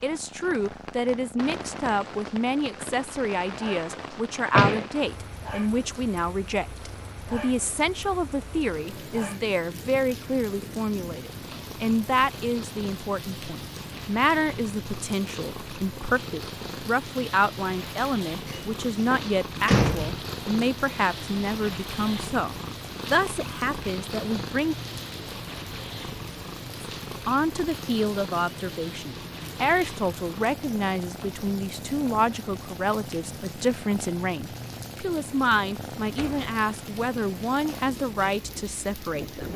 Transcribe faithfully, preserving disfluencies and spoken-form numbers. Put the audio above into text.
It is true that it is mixed up with many accessory ideas which are out of date and which we now reject. But the essential of the theory is there very clearly formulated, and that is the important point. Matter is the potential, imperfect, roughly outlined element which is not yet actual and may perhaps never become so. Thus it happens that we bring onto the field of observation. Aristotle recognizes between these two logical correlatives a difference in range. A populous mind might even ask whether one has the right to separate them.